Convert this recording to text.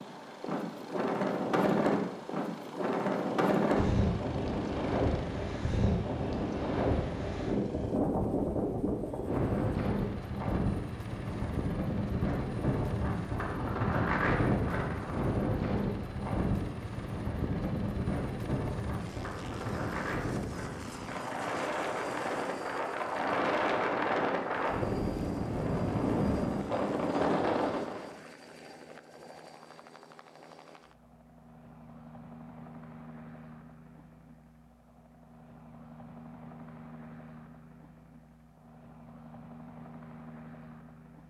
(no speech)